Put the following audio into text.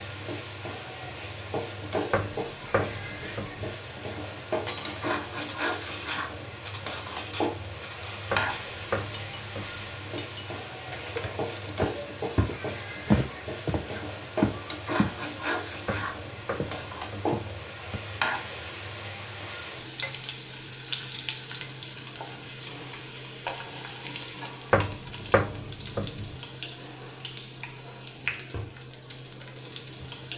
(no speech)